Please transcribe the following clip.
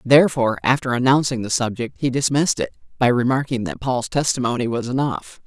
Therefore, after announcing the subject, he dismissed it by remarking that Paul's testimony was enough.